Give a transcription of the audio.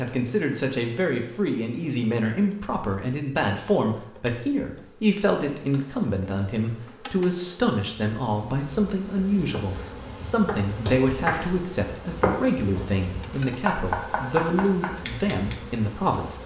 have considered such a very free and easy manner improper and in bad form, but here he felt it incumbent on him to astonish them all by something unusual, something they would have to accept as the regular thing in the capital, the removed them in the province.